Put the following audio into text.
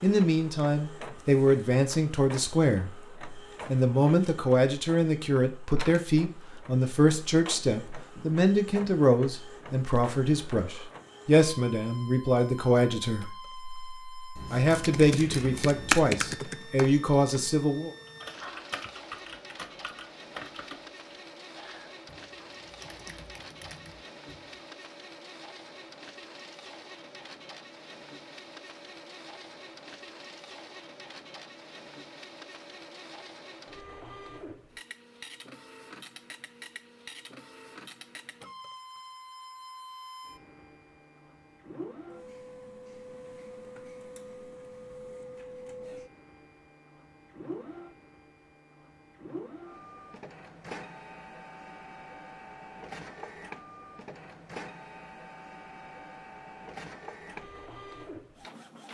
In the meantime, they were advancing toward the square, and the moment the coadjutor and the curate put their feet on the first church step, the mendicant arose and proffered his brush. "Yes, madame," replied the coadjutor. "I have to beg you to reflect twice ere you cause a civil war."